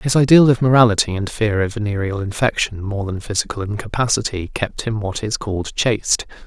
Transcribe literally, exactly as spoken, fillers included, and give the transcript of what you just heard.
His ideal of morality and fear of venereal infection more than physical incapacity kept him what is called chaste,